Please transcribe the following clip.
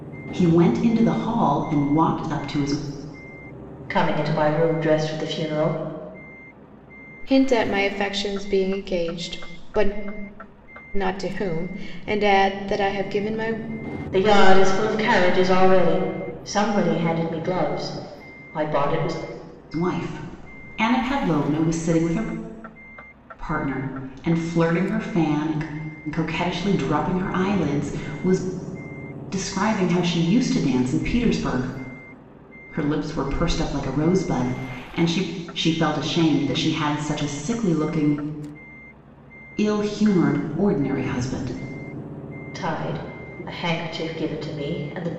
He went into the hall and walked up to his... Coming into my room dressed for the funeral. Hint at my affections being engaged, but not to whom, and add that I have given my... The yard is full of carriages already. Somebody handed me gloves. I bought it with... Wife. Anna Pavlovna was sitting with her partner and flirting her fan and coquettishly dropping her eyelids, was describing how she used to dance in Petersburg. Her lips were pursed up like a rosebud, and she felt ashamed that she had such a sickly-looking, ill-humored, ordinary husband. Tied, a handkerchief given to me, and the